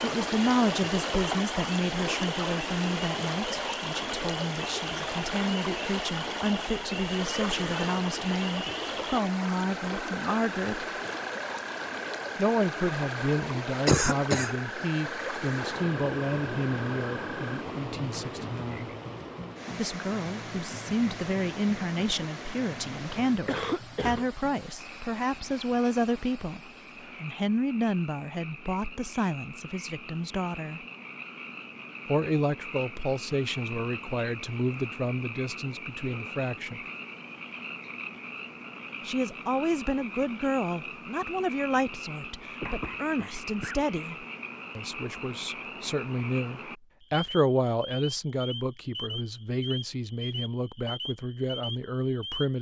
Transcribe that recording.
It was the knowledge of this business that made her shrink away from me that night, when she told me that she was a contaminated creature, unfit to be the associate of an honest man. Oh, Margaret, Margaret. No one could have been in dire poverty than he when the steamboat landed him in New York in 1869. This girl, who seemed the very incarnation of purity and candor, had her price, perhaps as well as other people. And Henry Dunbar had bought the silence of his victim's daughter. 4 electrical pulsations were required to move the drum the distance between the fraction. She has always been a good girl, not one of your light sort, but earnest and steady. Which was certainly new. After a while, Edison got a bookkeeper whose vagrancies made him look back with regret on the earlier primitive